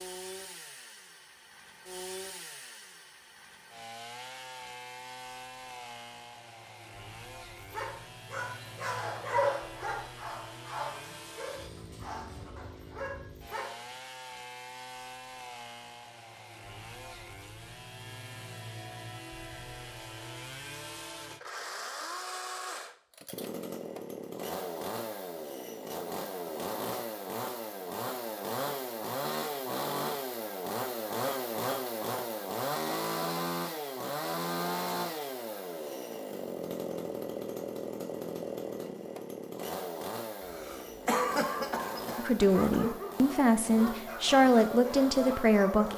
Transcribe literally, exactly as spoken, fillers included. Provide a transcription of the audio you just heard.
Credulity. Unfastened, Charlotte looked into the prayer book